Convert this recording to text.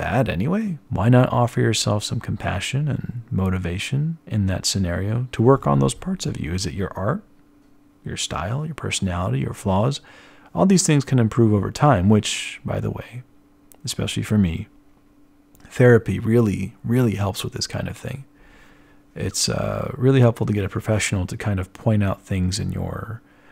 bad anyway? Why not offer yourself some compassion and motivation in that scenario to work on those parts of you? Is it your art, your style, your personality, your flaws? All these things can improve over time, which, by the way, especially for me, therapy really, really helps with this kind of thing. It's really helpful to get a professional to kind of point out things in your